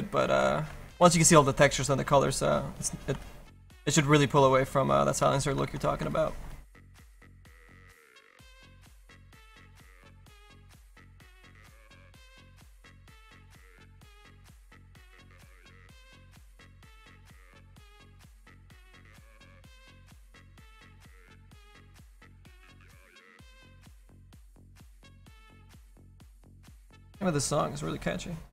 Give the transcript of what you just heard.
but once you can see all the textures and the colors, it should really pull away from that silencer look you're talking about. This song is really catchy.